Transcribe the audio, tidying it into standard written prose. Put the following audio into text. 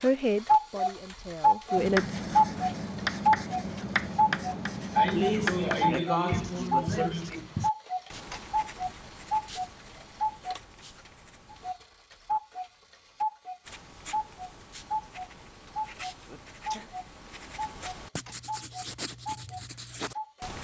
Her head, body, and tail were in a Please record fully.